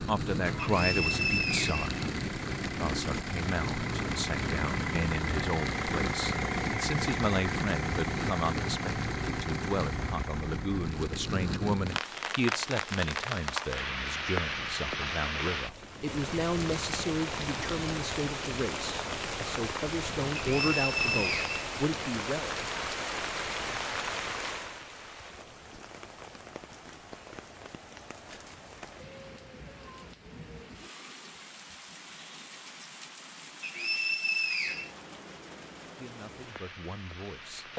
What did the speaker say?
After that cry, there was a deep sigh. Garson came out and sat down again in his old place. Since his Malay friend had come unexpectedly to dwell in the hut on the lagoon with a strange woman, he had slept many times there in his journeys up and down the river. It was now necessary to determine the state of the race, so Featherstone ordered out the boat. Would it be well? Nothing but one voice.